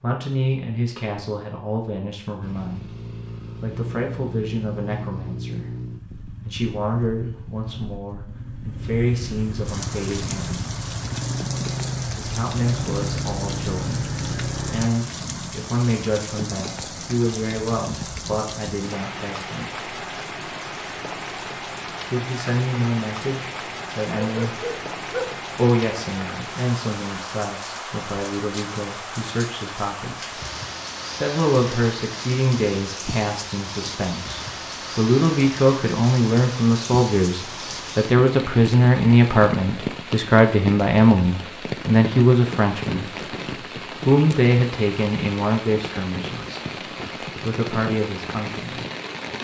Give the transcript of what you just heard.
Montoni and his castle had all vanished from her mind, like the frightful vision of a necromancer, and she wandered once more in fairy scenes of unfading heaven. His countenance was all joy, and, if one may judge from that, he was very well, but I did not ask him. "Did he send you no message?" said Emily. "O yes, Signor, and something besides," replied Ludovico, who searched his pockets. Several of her succeeding days passed in suspense, for Ludovico could only learn from the soldiers, that there was a prisoner in the apartment, described to him by Emily, and that he was a Frenchman, whom they had taken in one of their skirmishes, with a party of his countrymen.